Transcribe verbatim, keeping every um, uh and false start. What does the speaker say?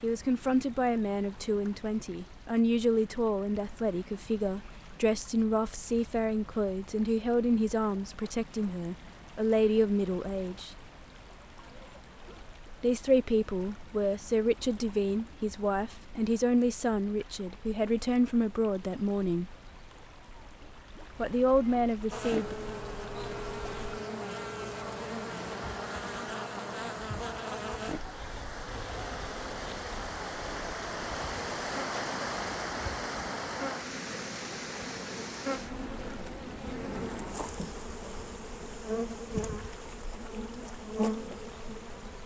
He was confronted by a man of two and twenty, unusually tall and athletic of figure, dressed in rough seafaring clothes, and who held in his arms, protecting her, a lady of middle age. These three people were Sir Richard Devine, his wife, and his only son Richard, who had returned from abroad that morning. What the Old Man of the Sea